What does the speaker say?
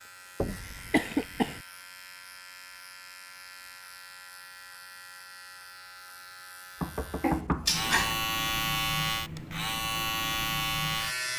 (no speech)